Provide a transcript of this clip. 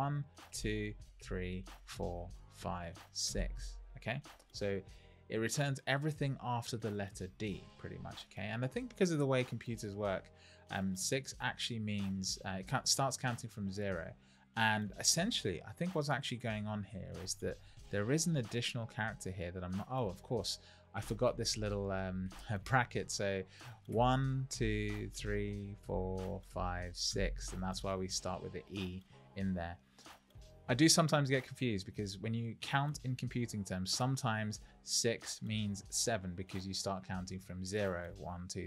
1, 2, 3, 4, 5, 6. Okay, so it returns everything after the letter D pretty much. Okay, and I think because of the way computers work, 6 actually means it starts counting from 0. And essentially, I think what's actually going on here is that there is an additional character here that I'm not. Oh, of course, I forgot this little bracket. So 1, 2, 3, 4, 5, 6, and that's why we start with the E in there. I do sometimes get confused because when you count in computing terms, sometimes 6 means 7 because you start counting from 0, 1, 2,